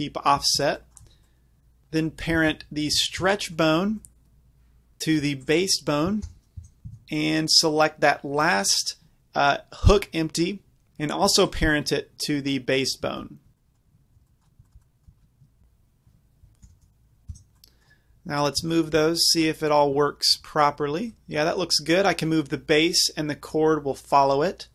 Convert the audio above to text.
keep offset. Then parent the stretch bone to the base bone and select that last hook empty and also parent it to the base bone. Now let's move those, see if it all works properly. Yeah, that looks good. I can move the base and the cord will follow it.